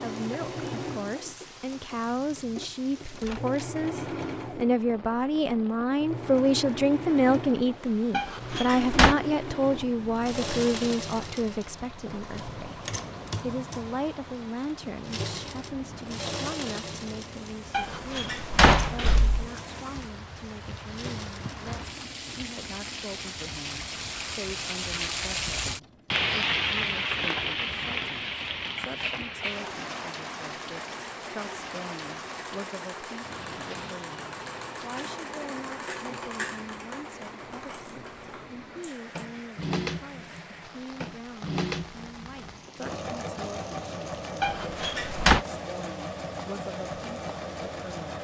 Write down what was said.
Of milk, of course, and cows and sheep and horses, and of your body and mine, for we shall drink the milk and eat the meat. But I have not yet told you why the Peruvians ought to have expected an earthquake. It is the light of a lantern, which happens to be strong enough to make the leaves look green, but it is not strong enough to make a green leaf red. He had not spoken to him, save under necessity, with evil speaking sentence. Such futility troubles like this, self-scorning, was of a piece with Helena. Why should there not have been only one sort of medicine, and he only of one color, a clean brown and a clean white? Such futility, she exclaimed, self-scorning, was of a piece with Helena.